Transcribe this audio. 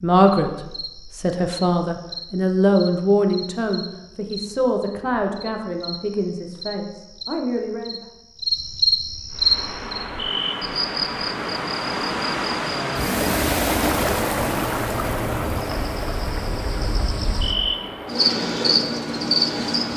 "Margaret," said her father in a low and warning tone, for he saw the cloud gathering on Higgins's face. "I merely ran back."